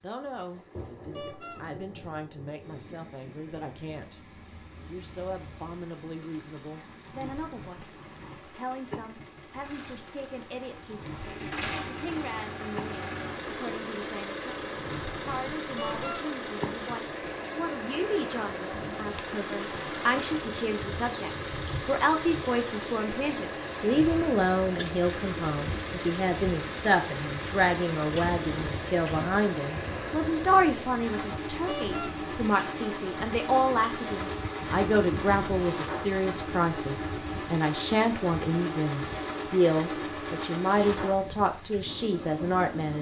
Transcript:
No, said Dick. I've been trying to make myself angry, but I can't. You're so abominably reasonable. Then another voice, telling some heaven-forsaken idiot to cease. The king ran in the wind, according to the saying of Churchill. Hard as the marble chimney pieces of white. What'll you be, Johnny? Asked Clifford, anxious to change the subject, for Elsie's voice was growing plaintive. Leave him alone and he'll come home, if he has any stuff in him dragging or wagging his tail behind him. Wasn't Dory funny with his turkey? Remarked Cece, and they all laughed again. I go to grapple with a serious crisis, and I shan't want any dinner. Deal, but you might as well talk to a sheep as an art manager.